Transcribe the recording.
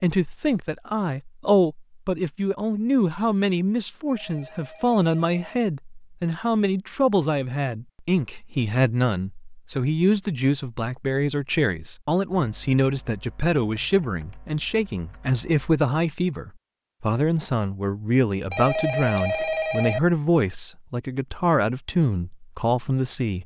And to think that but if you only knew how many misfortunes have fallen on my head, and how many troubles I have had." Ink he had none, so he used the juice of blackberries or cherries. All at once he noticed that Geppetto was shivering and shaking as if with a high fever. Father and son were really about to drown when they heard a voice, like a guitar out of tune, call from the sea.